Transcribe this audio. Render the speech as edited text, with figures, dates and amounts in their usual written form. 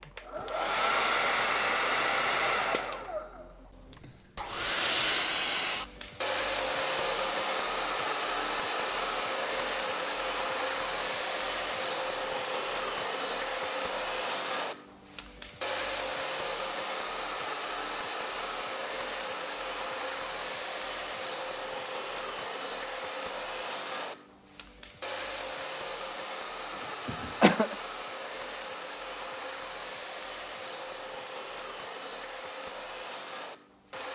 (no speech)